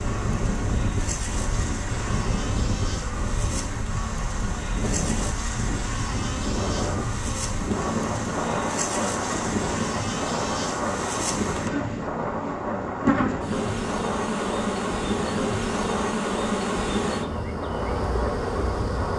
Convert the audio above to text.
(no speech)